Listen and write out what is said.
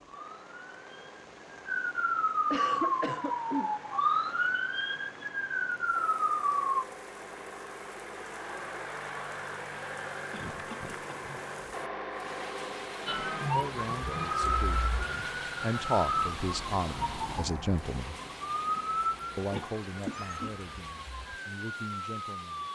And talked of his honor as a gentleman. Like holding up my head again and looking gentleman.